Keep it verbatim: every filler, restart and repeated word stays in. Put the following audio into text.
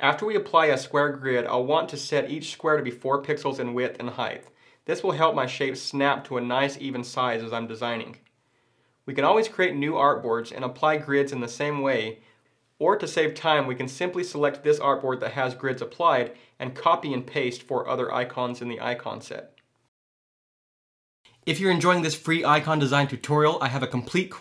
After we apply a square grid, I'll want to set each square to be four pixels in width and height. This will help my shape snap to a nice even size as I'm designing. We can always create new artboards and apply grids in the same way, or to save time we can simply select this artboard that has grids applied and copy and paste for other icons in the icon set. If you're enjoying this free icon design tutorial, I have a complete